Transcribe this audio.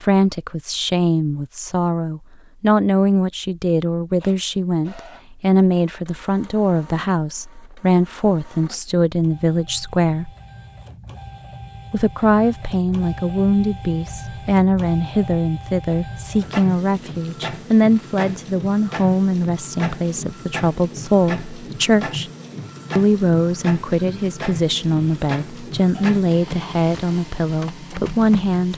frantic with shame, with sorrow, not knowing what she did or whither she went, Anna made for the front door of the house, ran forth and stood in the village square. With a cry of pain like a wounded beast, Anna ran hither and thither, seeking a refuge, and then fled to the one home and resting place of the troubled soul, the church. Louis rose and quitted his position on the bed, gently laid the head on the pillow, put one hand